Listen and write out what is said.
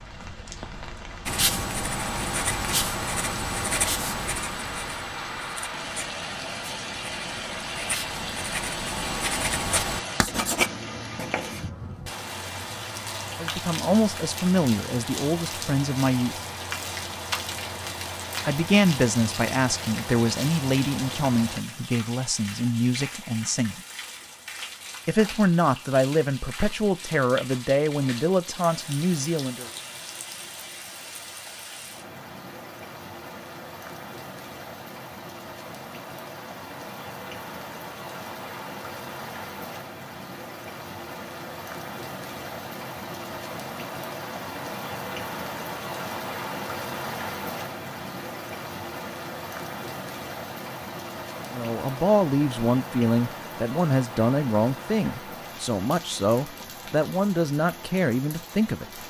I've become almost as familiar as the oldest friends of my youth. I began business by asking if there was any lady in Kelmington who gave lessons in music and singing. If it were not that I live in perpetual terror of the day when the dilettante New Zealander... A ball leaves one feeling that one has done a wrong thing, so much so that one does not care even to think of it.